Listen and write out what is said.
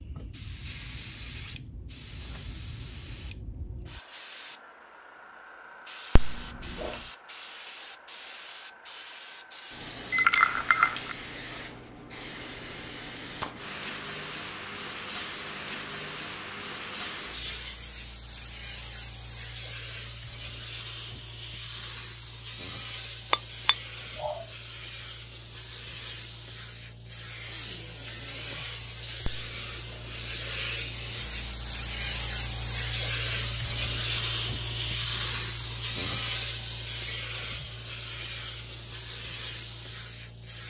(no speech)